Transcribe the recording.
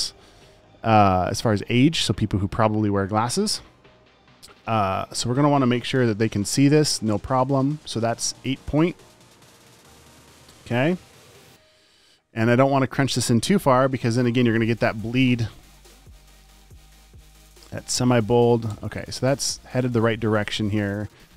as far as age, so people who probably wear glasses. So we're going to want to make sure that they can see this, no problem. So that's 8 point. Okay. And I don't want to crunch this in too far because then again, you're going to get that bleed. That semi-bold. Okay, so that's headed the right direction here.